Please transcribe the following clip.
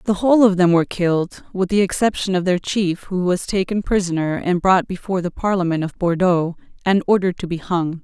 The whole of them were killed, with the exception of their chief, who was taken prisoner and brought before the Parliament of Bordeaux and ordered to be hung.